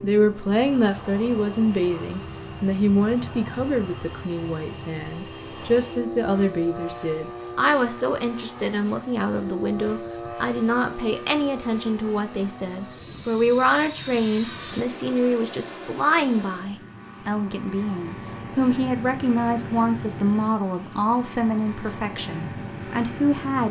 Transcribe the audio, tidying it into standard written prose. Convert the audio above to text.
They were playing that Freddie wasn't bathing, and that he wanted to be covered with the clean white sand, just as the other bathers did. I was so interested in looking out of the window, I did not pay any attention to what they said, for we were on a train, and the scenery was just flying by. Elegant being, whom he had recognized once as the model of all feminine perfection, and who had